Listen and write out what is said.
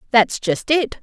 That's just it.